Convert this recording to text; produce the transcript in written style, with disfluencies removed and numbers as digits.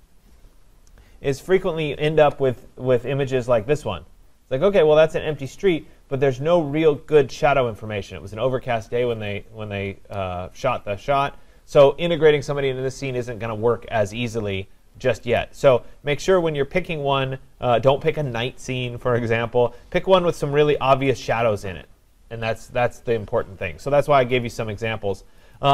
is frequently you end up with images like this one. It's like, okay, well, that's an empty street, but there's no real good shadow information. It was an overcast day when they shot the shot. So integrating somebody into the scene isn't going to work as easily just yet. So make sure when you're picking one, don't pick a night scene, for example. Pick one with some really obvious shadows in it. And that's the important thing. So that's why I gave you some examples.